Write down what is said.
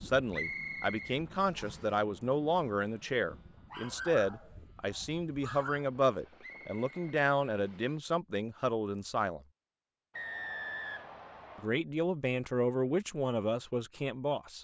Suddenly, I became conscious that I was no longer in the chair. Instead, I seemed to be hovering above it and looking down at a dim something huddled and silent. Great deal of banter over which one of us was camp boss.